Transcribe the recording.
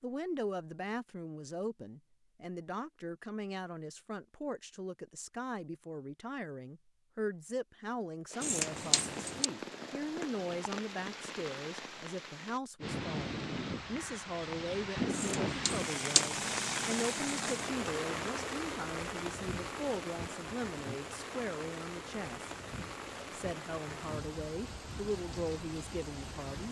The window of the bathroom was open, and the doctor, coming out on his front porch to look at the sky before retiring, heard Zip howling somewhere across the street. Hearing a noise on the back stairs, as if the house was falling, Mrs. Hardaway went to see what the trouble was, and opened the kitchen door just in time to receive a full glass of lemonade squarely on the chest. Said Helen Hardaway, the little girl who was giving the party.